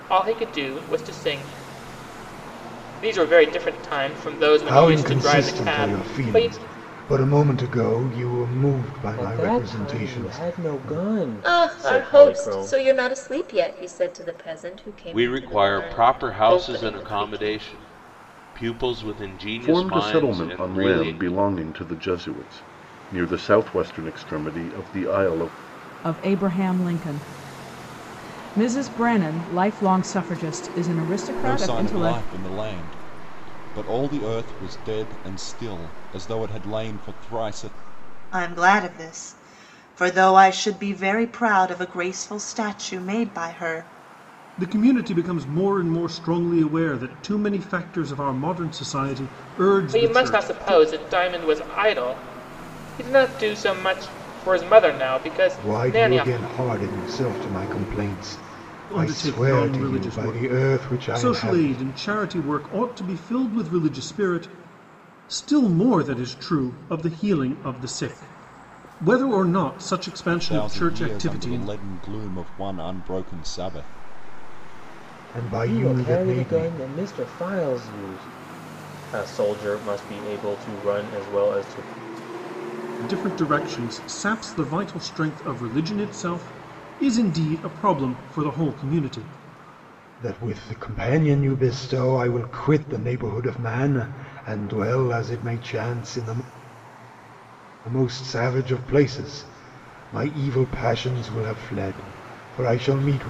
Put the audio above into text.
All he could do was to sing. These were very different times from those when he used to drive the cab. How inconsistent are your feelings? But a moment ago, you were moved by my representations. You had no gun. Our host, so you're not asleep yet, he said to the peasant who came. We require proper houses and accommodation. Pupils with ingenious minds formed a settlement on land belonging to the Jesuits, near the southwestern extremity of the Isle of Abraham Lincoln. Mrs. Brennan, lifelong suffragist, is an aristocrat of intellect. No sign of life in the land, but all the earth was dead and still, as though it had lain for thrice a... I am glad of this, for though I should be very proud of a graceful statue made by her, the community becomes more and more strongly aware that too many factors of our modern society urge the church. But you must not suppose that Diamond was idle. He did not do so much for his mother now, because why do you again harden yourself to my complaints? I swear to you by the earth which I social aid and charity work ought to be filled with religious spirit. Still more that is true of the healing of the sick. Whether or not such expansion of church activity in the leaden gloom of one unbroken Sabbath. And by you that made the gun that Mr. Files used. A soldier must be able to run as well as to different directions saps the vital strength of religion itself is indeed a problem for the whole community. That with the companion you bestow I will quit the neighborhood of man and dwell as it may chance in the most savage of places. My evil passions will have fled, for I shall meet